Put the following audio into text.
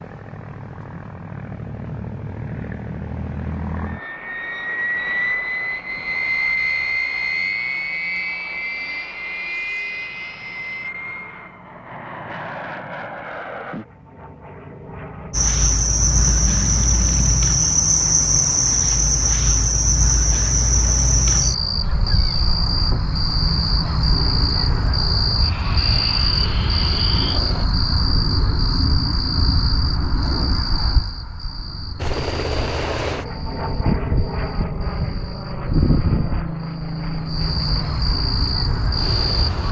(no speech)